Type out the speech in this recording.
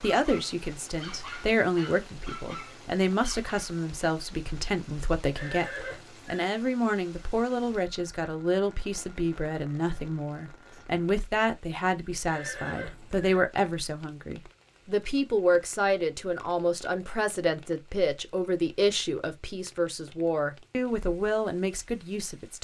The others you can stint, they are only working people, and they must accustom themselves to be content with what they can get. And every morning the poor little wretches got a little piece of bee bread and nothing more, and with that they had to be satisfied, though they were ever so hungry. The people were excited to an almost unprecedented pitch over the issue of peace versus war. With a will and makes good use of its